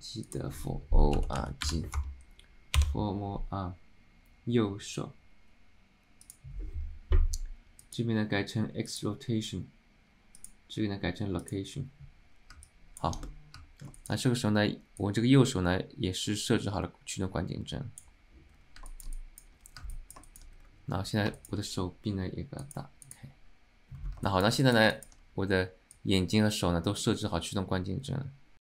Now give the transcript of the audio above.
记得 for origin for 右手，这边呢改成 x rotation， 这个呢改成 location。好，那这个时候呢，我这个右手呢也是设置好了驱动关键帧。那现在我的手臂呢也比较大。OK， 那好，那现在呢，我的眼睛和手呢都设置好驱动关键帧了。